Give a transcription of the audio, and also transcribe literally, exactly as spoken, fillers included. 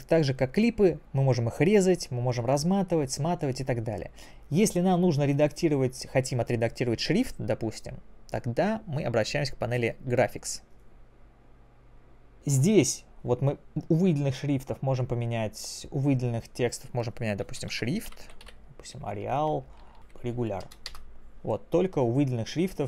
Так же, как клипы, мы можем их резать, мы можем разматывать, сматывать и так далее. Если нам нужно редактировать, хотим отредактировать шрифт, допустим, тогда мы обращаемся к панели Graphics. Здесь вот мы у выделенных шрифтов можем поменять, у выделенных текстов можем поменять, допустим, шрифт, допустим, Arial, Regular. Вот, только у выделенных шрифтов